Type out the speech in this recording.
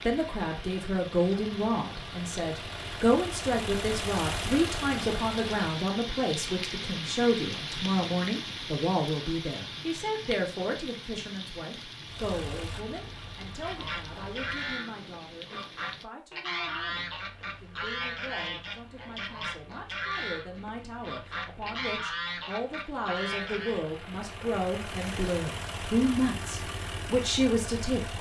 Then the crab gave her a golden rod, and said, "Go and strike with this rod 3 times upon the ground on the place which the king showed you, and tomorrow morning the wall will be there." He said therefore to the fisherman's wife, "Go, old woman, and tell the crab I will give him my daughter if by tomorrow morning you can build a wall in front of my castle much higher than my tower, upon which all the flowers of the world must grow and bloom." 3 months, which she was to take